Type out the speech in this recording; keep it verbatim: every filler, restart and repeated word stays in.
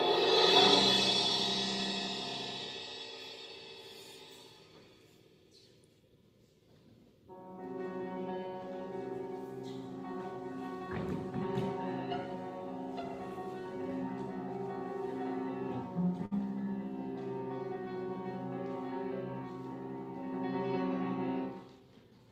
(no speech)